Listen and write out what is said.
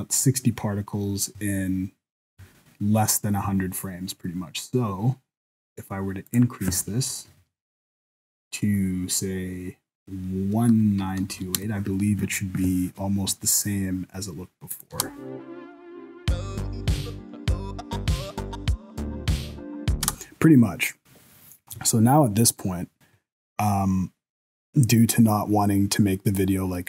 60 particles in less than 100 frames pretty much. So if I were to increase this to say 1928, I believe it should be almost the same as it looked before. Pretty much. So now at this point, due to not wanting to make the video like